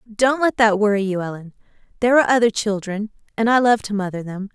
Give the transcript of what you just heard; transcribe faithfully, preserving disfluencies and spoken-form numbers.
Don't let that worry you, Ellen. There are other children, and I love to mother them.